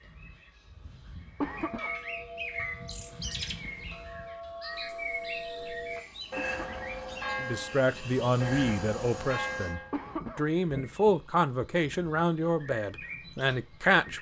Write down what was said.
Distract the ennui that oppressed them. Dream in full convocation round your bed, and catch